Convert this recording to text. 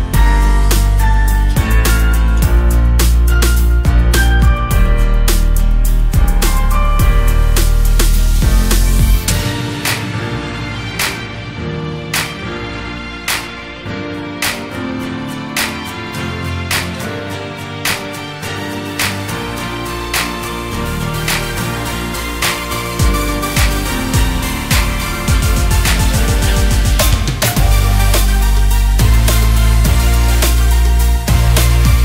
(no speech)